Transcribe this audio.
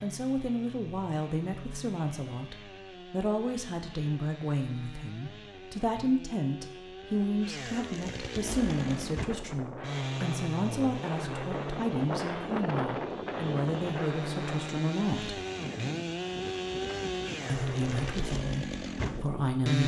and so within a little while they met with Sir Launcelot, that always had Dame Bragwaine with him, to that intent he weened to have met the sooner with Sir Tristram. And Sir Launcelot asked what tidings in Cornwall, and whether they heard of Sir Tristram or not. I will be right with you, for I know